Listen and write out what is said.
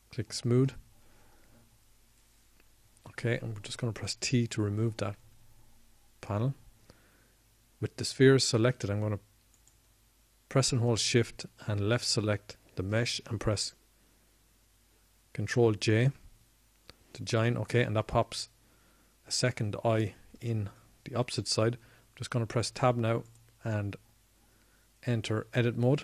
Click smooth. Okay, and we're just going to press T to remove that panel. With the spheres selected, I'm going to press and hold Shift and left select the mesh and press Control J to join. Okay, and that pops a second eye in the opposite side. I'm just going to press Tab now and enter edit mode.